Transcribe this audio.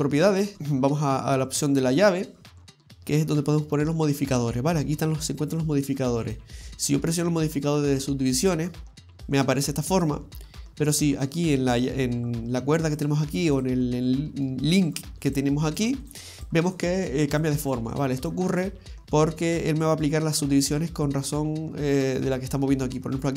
propiedades, vamos a la opción de la llave, que es donde podemos poner los modificadores, ¿vale? Aquí se encuentran los modificadores. Si yo presiono el modificador de subdivisiones, me aparece de esta forma. Pero si aquí en la cuerda que tenemos aquí o en el link que tenemos aquí, vemos que cambia de forma, ¿vale? Esto ocurre porque él me va a aplicar las subdivisiones con razón de la que estamos viendo aquí. Por ejemplo,